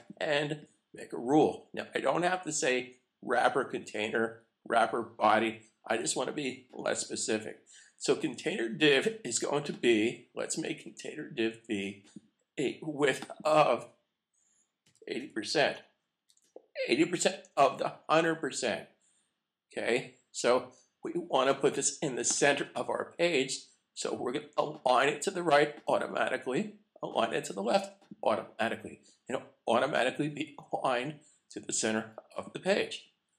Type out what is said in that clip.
and make a rule. Now, I don't have to say wrapper container, wrapper body. I just want to be less specific. So container div is going to be, let's make container div be a width of 80%. 80% of the 100%. Okay, so we want to put this in the center of our page. So we're going to align it to the right automatically, align it to the left automatically, and it'll automatically be aligned to the center of the page.